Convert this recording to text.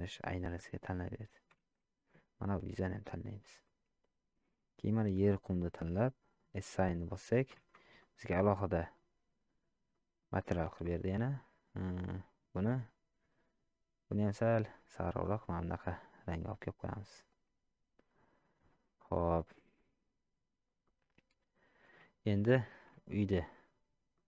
Aynalasiga tanlayverdi. Mana bu yuzani ham tanlaymiz. Keyin mana yer qumni tanlab, assign bossak, bizga alohida material qilib berdi yana. Buni ham sal sariqroq mana bunaqa rang olib kelib qo'yamiz. Xo'p. Endi uyda